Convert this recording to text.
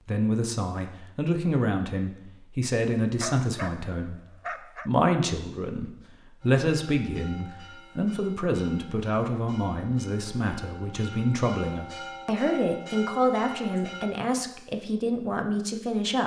Then with a sigh, and looking around him, he said in a dissatisfied tone, "My children, let us begin, and for the present put out of our minds this matter which has been troubling us." I heard it, and called after him and asked if he didn't want me to finish up.